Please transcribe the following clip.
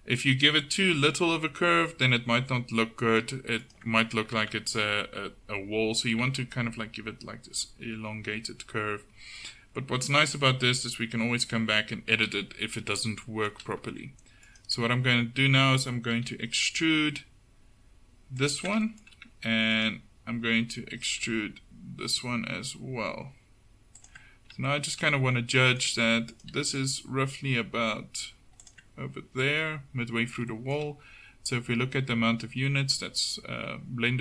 If you give it too little of a curve, then it might not look good. It might look like it's a wall. So you want to kind of like give it like this elongated curve. But what's nice about this is we can always come back and edit it if it doesn't work properly. So what I'm going to do now is I'm going to extrude this one, and I'm going to extrude this one as well. So now I just kind of want to judge that this is roughly about over there, midway through the wall. So if we look at the amount of units that's blended